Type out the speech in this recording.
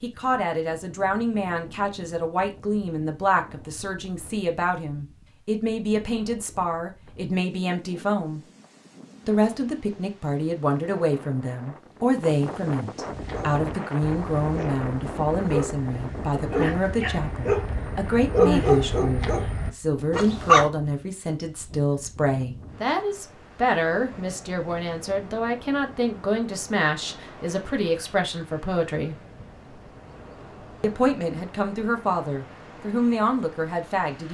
He caught at it as a drowning man catches at a white gleam in the black of the surging sea about him. It may be a painted spar, it may be empty foam. The rest of the picnic party had wandered away from them, or they from it. Out of the green-grown mound of fallen masonry by the corner of the chapel, a great maybush grew, silvered and pearled on every scented still spray. "That is better," Miss Dearborn answered, "though I cannot think 'going to smash' is a pretty expression for poetry." The appointment had come through her father, for whom the onlooker had fagged